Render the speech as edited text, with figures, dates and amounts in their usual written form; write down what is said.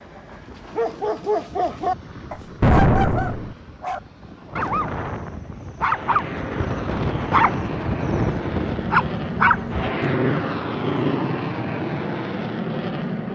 (no speech)